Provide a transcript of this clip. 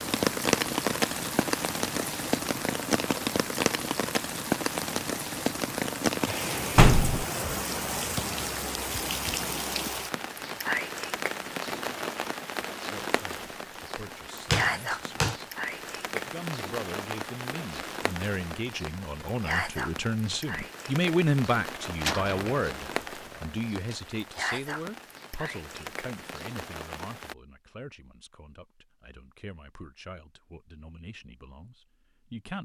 They're engaging on honour to return soon. You may win him back to you by a word. And do you hesitate to say the word? Puzzled to account for anything remarkable in a clergyman's conduct, I don't care, my poor child, to what denomination he belongs. You can't